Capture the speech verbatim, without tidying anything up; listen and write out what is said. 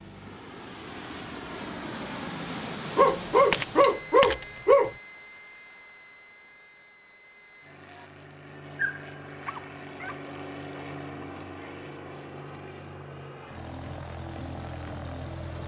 (no speech)